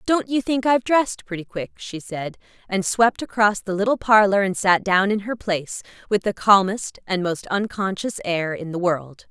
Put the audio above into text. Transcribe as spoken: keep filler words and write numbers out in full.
"Don't you think I've dressed pretty quick?" she said, and swept across the little parlor and sat down in her place with the calmest and most unconscious air in the world.